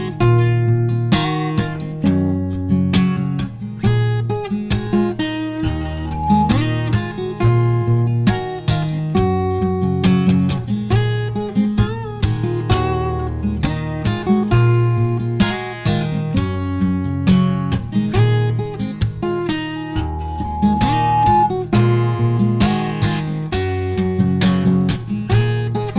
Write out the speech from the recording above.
(no speech)